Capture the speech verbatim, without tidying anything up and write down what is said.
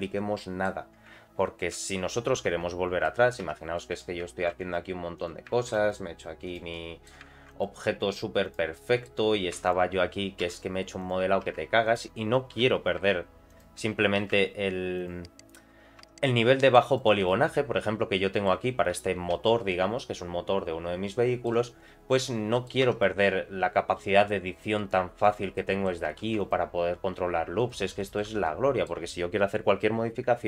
expliquemos nada. Porque si nosotros queremos volver atrás, imaginaos que es que yo estoy haciendo aquí un montón de cosas, me he hecho aquí mi objeto súper perfecto y estaba yo aquí que es que me he hecho un modelado que te cagas y no quiero perder simplemente el, el nivel de bajo poligonaje, por ejemplo, que yo tengo aquí para este motor, digamos, que es un motor de uno de mis vehículos, pues no quiero perder la capacidad de edición tan fácil que tengo desde aquí o para poder controlar loops. Es que esto es la gloria, porque si yo quiero hacer cualquier modificación,